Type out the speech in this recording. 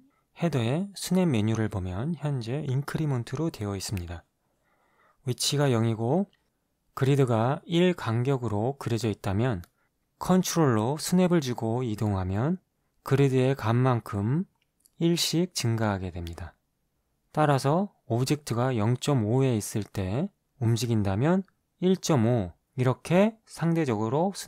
헤더의 스냅 메뉴를 보면 현재 인크리먼트로 되어 있습니다. 위치가 0이고 그리드가 1 간격으로 그려져 있다면 컨트롤로 스냅을 주고 이동하면 그리드의 값만큼 1씩 증가하게 됩니다. 따라서 오브젝트가 0.5에 있을 때 움직인다면 1.5 이렇게 상대적으로